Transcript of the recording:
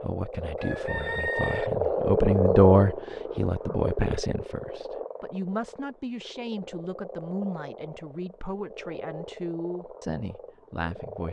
Oh, what can I do for him, he thought, and opening the door, he let the boy pass in first. But you must not be ashamed to look at the moonlight and to read poetry and to... Said he, laughing voice.